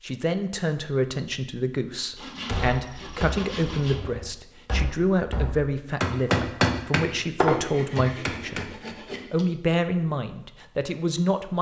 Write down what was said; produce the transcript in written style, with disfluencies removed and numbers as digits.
She then turned her attention to the goose, and, cutting open the breast, she drew out a very fat liver, from which she foretold my future, only bear in mind that it was not my